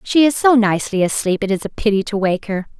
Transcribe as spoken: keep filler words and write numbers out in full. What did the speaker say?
She is so nicely asleep it is a pity to wake her.